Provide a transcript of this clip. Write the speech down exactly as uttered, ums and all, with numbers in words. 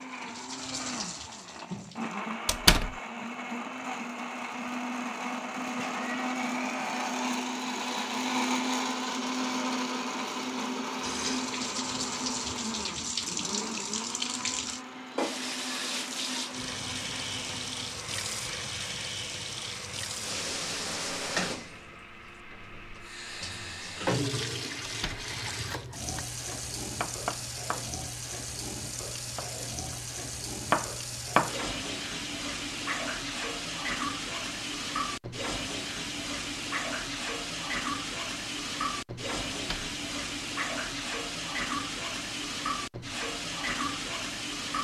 (no speech)